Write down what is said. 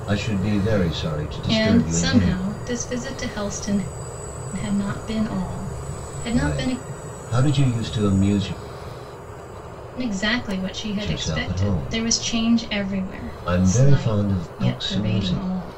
I should be very sorry to disturb you. And somehow, this visit to Helston had not been all. How did you used to amuse you? Exactly what she had expected. There was change everywhere. I'm very fond of books and music.